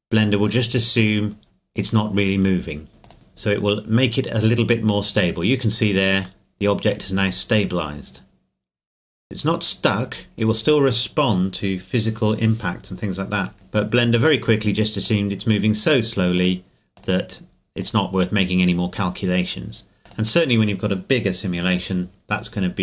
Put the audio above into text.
Blender will just assume it's not really moving. So it will make it a little bit more stable. You can see there the object is now stabilized. It's not stuck, it will still respond to physical impacts and things like that. But Blender very quickly just assumed it's moving so slowly that it's not worth making any more calculations. And certainly when you've got a bigger simulation, that's going to be